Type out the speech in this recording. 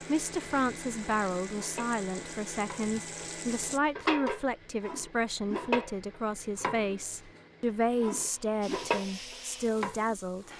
Mr. Francis Barold was silent for a second, and a slightly reflective expression flitted across his face. Gervais stared at him, still dazzled.